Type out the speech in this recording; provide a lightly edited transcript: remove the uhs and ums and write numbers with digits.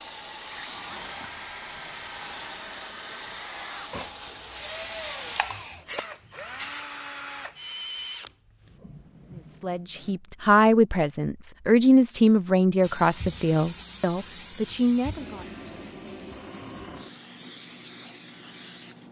His sledge heaped high with presents, urging his team of reindeer across the field, but she never got